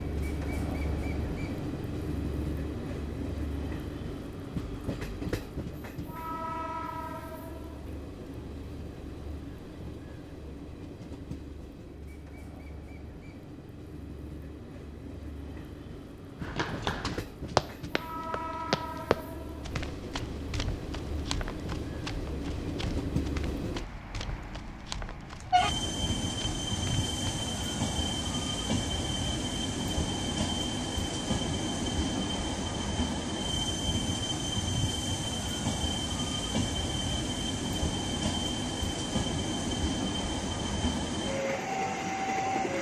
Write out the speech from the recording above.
(no speech)